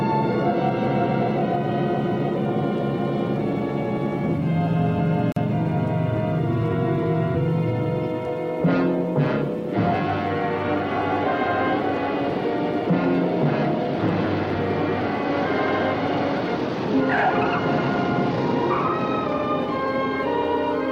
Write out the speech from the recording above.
(no speech)